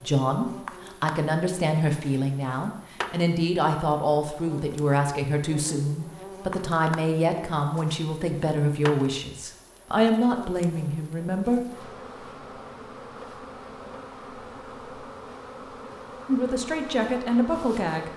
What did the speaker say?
John, I can understand her feeling now, and indeed I thought all through that you were asking her too soon, but the time may yet come when she will think better of your wishes. I am not blaming him, remember? With a straitjacket and a buckle gag.